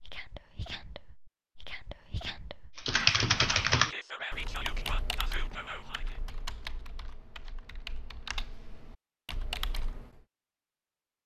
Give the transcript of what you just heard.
(no speech)